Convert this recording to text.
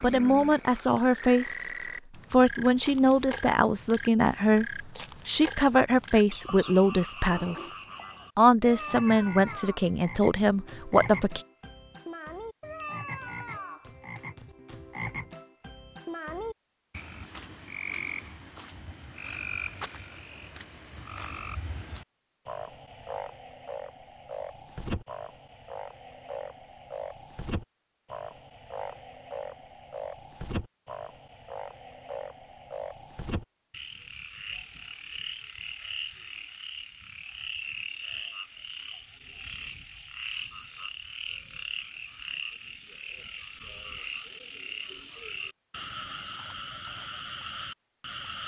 But the moment I saw her face, for when she noticed that I was looking at her, she covered her face with lotus petals. On this, some men went to the king and told him what the fakir.